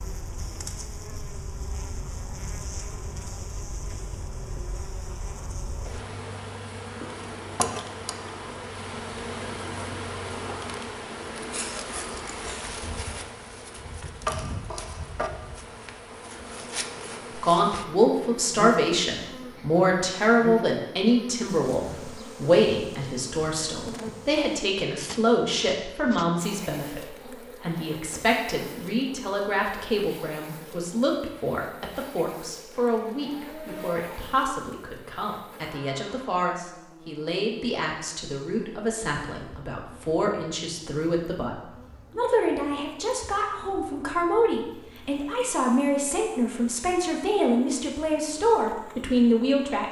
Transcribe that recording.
Gaunt wolf of starvation, more terrible than any timber wolf, waiting at his doorstone. They had taken a slow ship for Momsey's benefit, and the expected re-telegraphed cablegram was looked for at the Forks for a week before it possibly could come. At the edge of the forest, he laid the axe to the root of a sapling about 4 inches through at the butt. Mother and I have just got home from Carmody, and I saw Mary Sentner from Spencer Vale in Mr. Blair's store between the wheel tracks.